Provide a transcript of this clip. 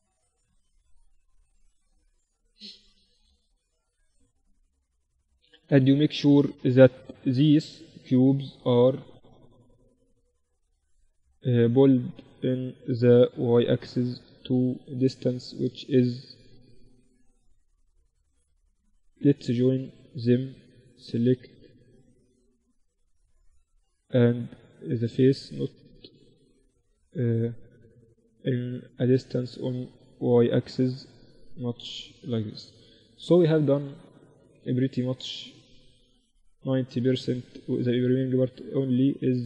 and you make sure that these cubes are pulled in the y-axis to distance which is, let's join them, select, and the face not in a distance on y-axis much like this. So we have done pretty much 90%. The remaining part only is